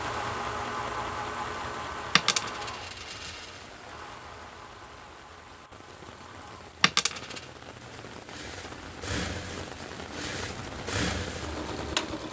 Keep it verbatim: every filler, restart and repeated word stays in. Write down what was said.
(no speech)